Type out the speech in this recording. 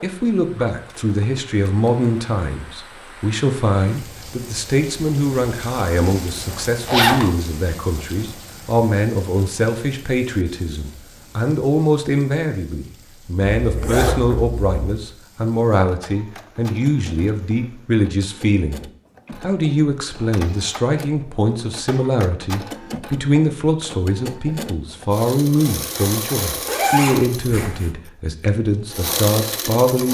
If we look back through the history of modern times, we shall find that the statesmen who rank high among the successful rulers of their countries are men of unselfish patriotism and almost invariably men of personal uprightness and morality and usually of deep religious feeling. How do you explain the striking points of similarity between the flood stories of peoples far removed from each other, clearly interpreted as evidence of God's fatherly